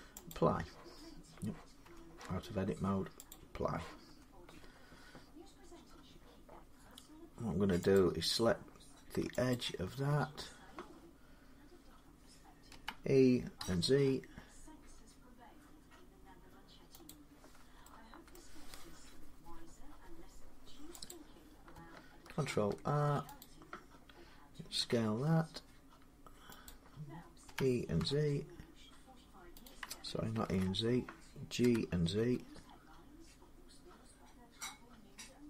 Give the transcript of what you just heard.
Apply. Yep. Out of edit mode, apply. What I'm going to do is select the edge of that, E and Z, Control R, scale that, E and Z, sorry, not E and Z, G and Z,